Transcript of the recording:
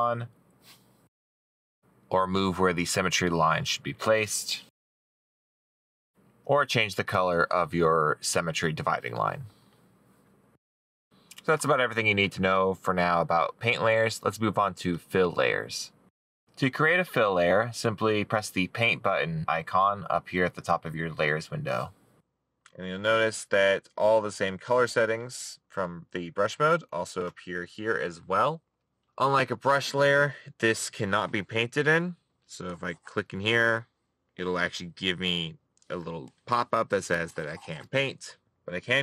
on, or move where the symmetry line should be placed, or change the color of your symmetry dividing line. So that's about everything you need to know for now about paint layers. Let's move on to fill layers. To create a fill layer, simply press the paint button icon up here at the top of your layers window. And you'll notice that all the same color settings from the brush mode also appear here as well. Unlike a brush layer, this cannot be painted in. So if I click in here, it'll actually give me a little pop-up that says that I can't paint, but I can